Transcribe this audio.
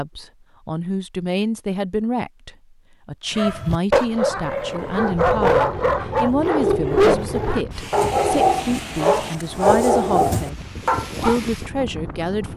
on whose domains they had been wrecked. A chief mighty in stature and in power. In one of his villages was a pit, 6 feet deep and as wide as a hogshead, filled with treasure gathered